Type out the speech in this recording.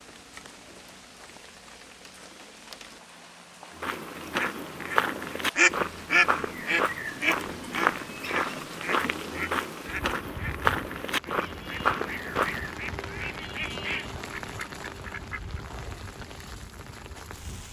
(no speech)